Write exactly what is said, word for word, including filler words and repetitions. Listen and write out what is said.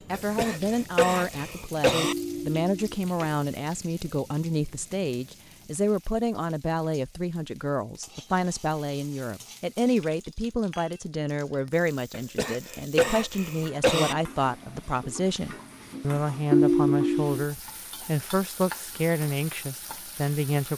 After I had been an hour at the play, the manager came around and asked me to go underneath the stage as they were putting on a ballet of three hundred girls, the finest ballet in Europe. At any rate, the people invited to dinner were very much interested, and they questioned me as to what I thought of the proposition. A little hand upon my shoulder, and first looked scared and anxious, then began to